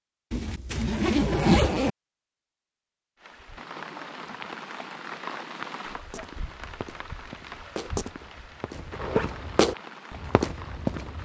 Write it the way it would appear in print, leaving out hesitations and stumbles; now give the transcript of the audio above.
(no speech)